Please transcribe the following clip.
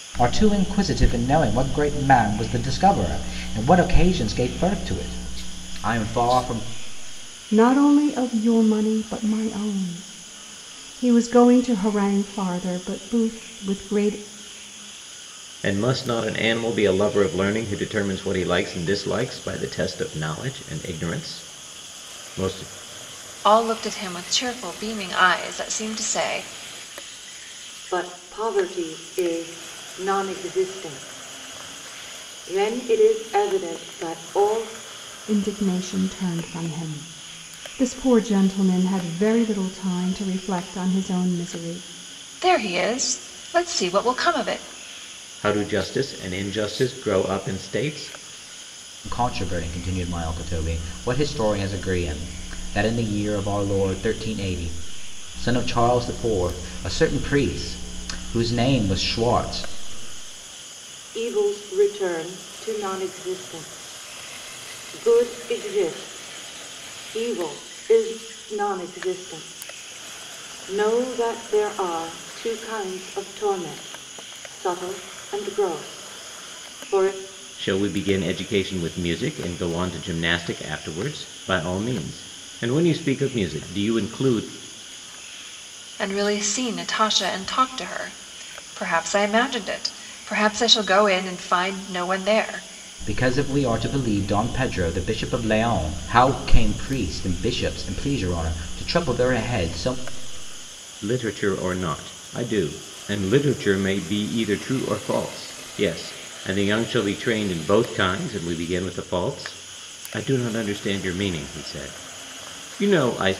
are too inquisitive in knowing what great man was the discoverer, and what occasions gave birth to it. I am far from... Not only of your money, but my own. He was going to harangue farther, but Booth, with great... And must not an animal be a lover of learning who determines what he likes and dislikes by the test of knowledge and ignorance? All looked at him with cheerful, beaming eyes that seemed to say, but poverty is non-existent. Then it is evident that all... Indignation turned from him. This poor gentleman had very little time to reflect on his own misery. There he is. Let's see what will come of it. How do justice and injustice grow up in states? Controverting, continued my Uncle Toby, what historians agree in, that in the year of our Lord 1380, son of Charles IV, a certain priest, whose name was Schwartz, evils return to non-existence. Good exists. Evil is non-existent. Know that there are two kinds of torment, subtle and gross. Shall we begin education with music and go on to gymnastic afterwards? By all means. And when you speak of music, do you include... And really see Natasha and talk to her. Perhaps I imagined it. Perhaps I shall go in and find no one there. Because if we are to believe Don Pedro, the Bishop of Leon, how came priests and bishops, and please your honor, to trouble their heads so... Literature or not, I do. And literature may be either true or false. Yes, and the young shall be trained in both kinds, and we begin with the false. I do not understand your meaning, he said. You know, I...